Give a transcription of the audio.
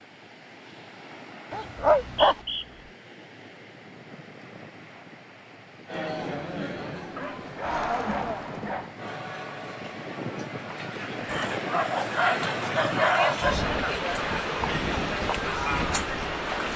(no speech)